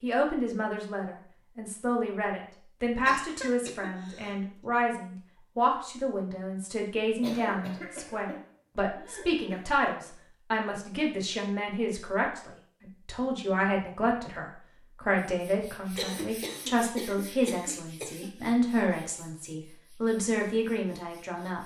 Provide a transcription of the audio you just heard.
He opened his mother's letter and slowly read it, then passed it to his friend and, rising, walked to the window and stood gazing down into the square. "But speaking of titles, I must give this young man his correctly. I told you I had neglected her," cried David confidently. "Trust that both His Excellency and Her Excellency will observe the agreement I have drawn up.